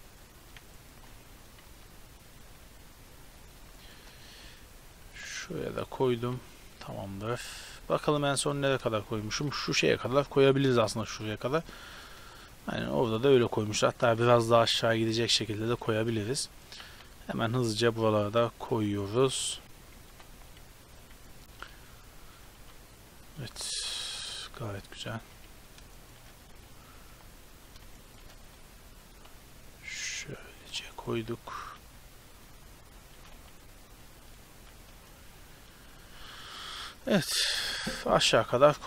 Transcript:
Şuraya da koydum. Tamamdır. Bakalım en son nereye kadar koymuşum. Şu şeye kadar koyabiliriz aslında, şuraya kadar. Yani orada da öyle koymuş. Hatta biraz daha aşağı gidecek şekilde de koyabiliriz. Hemen hızlıca buralara da koyuyoruz. Evet. Gayet güzel. Şöylece koyduk. Evet. Aşağı kadar